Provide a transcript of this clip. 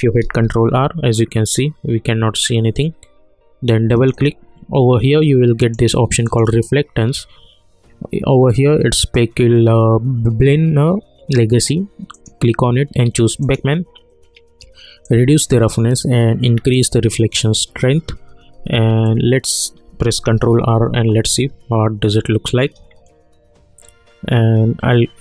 you hit Ctrl R, as you can see, we cannot see anything. Then double click. Over here you will get this option called reflectance. Over here it's Speckle Legacy. Click on it and choose Beckman. Reduce the roughness and increase the reflection strength, and let's press Ctrl R and let's see what does it looks like. And I'll